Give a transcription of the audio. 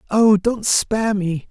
Oh, don't spare me.